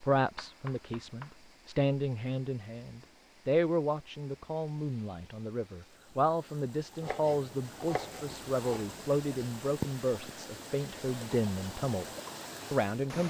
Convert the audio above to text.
Perhaps from the casement, standing hand in hand, they were watching the calm moonlight on the river, while from the distant halls the boisterous revelry floated in broken bursts of faint-heard din and tumult. Around and come